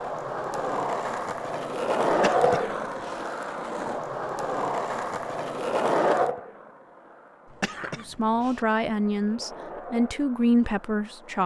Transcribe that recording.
Small dry onions, and 2 green peppers chopped.